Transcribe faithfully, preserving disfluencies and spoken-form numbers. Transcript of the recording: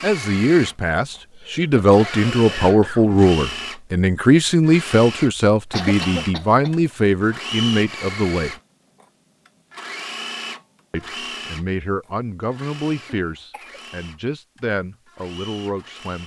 As the years passed, she developed into a powerful ruler, and increasingly felt herself to be the divinely favored inmate of the lake, and made her ungovernably fierce, and just then a little roach swam